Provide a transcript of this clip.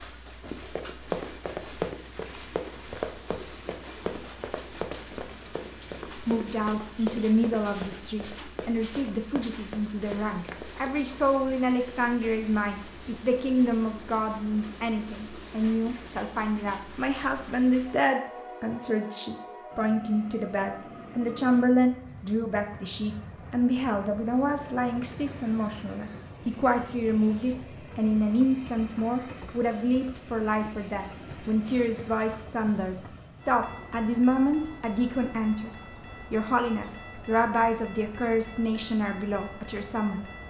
moved out into the middle of the street and received the fugitives into their ranks. Every soul in Alexandria is mine. If the kingdom of God means anything, and you shall find it out. My husband is dead, answered she, pointing to the bed, and the chamberlain drew back the sheet and beheld that it was lying stiff and motionless. He quietly removed it, and in an instant more would have leaped for life or death, when Cyril's voice thundered, "Stop!" At this moment a deacon entered. "Your Holiness, the rabbis of the accursed nation are below, at your summons."